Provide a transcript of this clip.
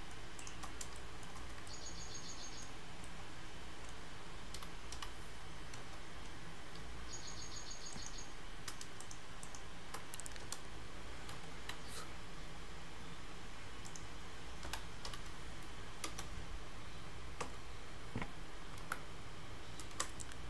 (no speech)